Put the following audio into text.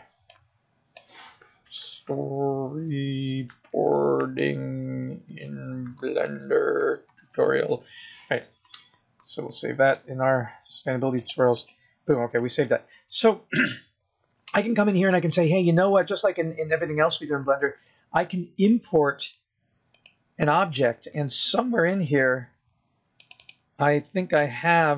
Storyboarding in Blender tutorial. Right, so we'll save that in our sustainability tutorials. Boom. Okay, we saved that. So I can come in here and I can say, hey, you know what? Just like in everything else we do in Blender, I can import an object, and somewhere in here, I think I have